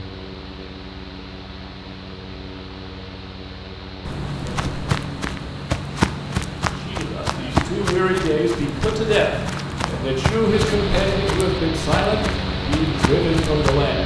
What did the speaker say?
These 2 weary days be put to death, and that you, his companions who have been silent, be driven from the land.